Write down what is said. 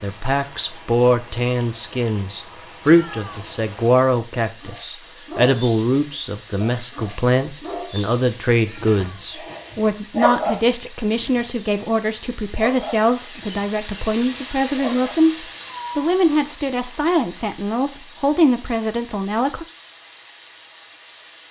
Their packs bore tanned skins, fruit of the saguaro cactus, edible roots of the mescal plant, and other trade goods. Were not the district commissioners who gave orders to prepare the cells the direct appointees of President Wilson? The women had stood as silent sentinels, holding the presidential Nalico.